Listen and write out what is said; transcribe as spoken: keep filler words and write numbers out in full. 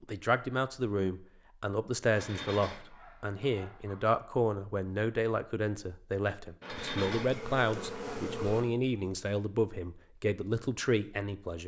They dragged him out of the room and up the stairs into the loft, and here, in a dark corner where no daylight could enter, they left him, till the red clouds, which morning and evening sailed above him, gave the little tree any pleasure.